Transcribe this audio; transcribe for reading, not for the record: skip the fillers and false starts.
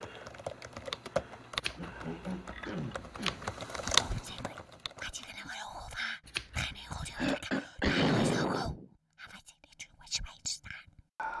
(no speech)